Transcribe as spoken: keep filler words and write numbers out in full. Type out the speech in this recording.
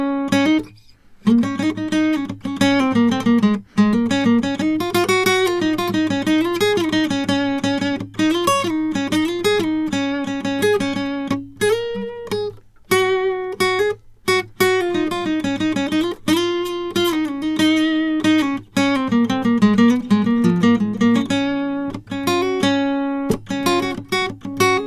(no speech)